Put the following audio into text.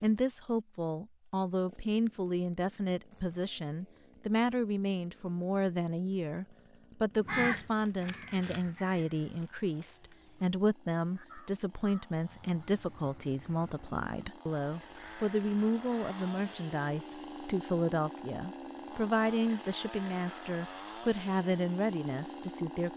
In this hopeful, although painfully indefinite position, the matter remained for more than a year, but the correspondence and anxiety increased, and with them disappointments and difficulties multiplied. For the removal of the merchandise to Philadelphia, providing the shipping master could have it in readiness to suit their